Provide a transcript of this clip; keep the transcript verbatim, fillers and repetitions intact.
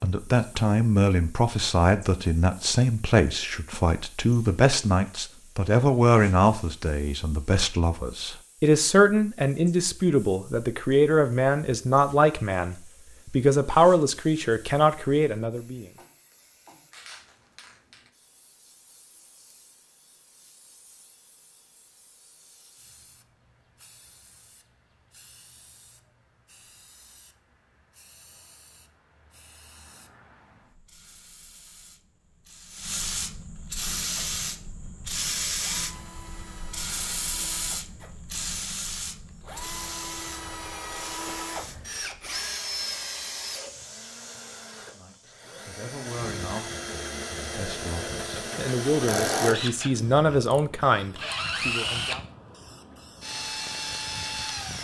And at that time Merlin prophesied that in that same place should fight two the best knights that ever were in Arthur's days, and the best lovers. It is certain and indisputable that the creator of man is not like man, because a powerless creature cannot create another being. In the wilderness, where he sees none of his own kind, he will undoubtedly